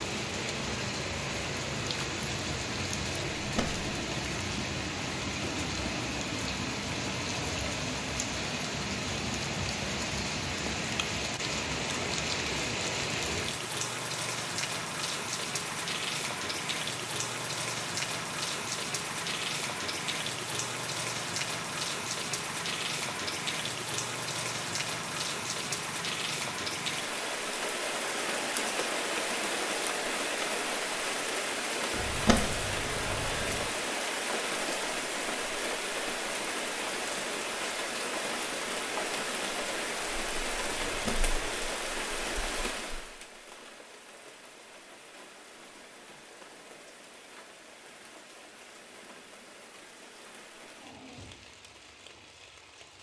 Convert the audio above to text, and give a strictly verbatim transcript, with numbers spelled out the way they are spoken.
(no speech)